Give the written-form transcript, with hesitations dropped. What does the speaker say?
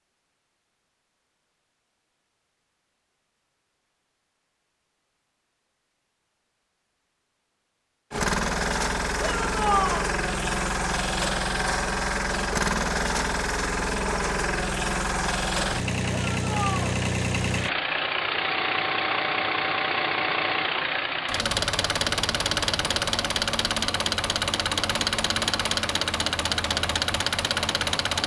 (no speech)